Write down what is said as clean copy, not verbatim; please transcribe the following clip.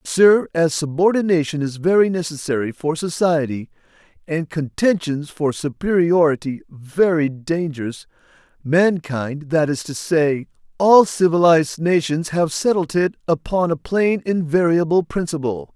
Sir, as subordination is very necessary for society, and contentions for superiority very dangerous, mankind, that is to say, all civilized nations, have settled it upon a plain invariable principle,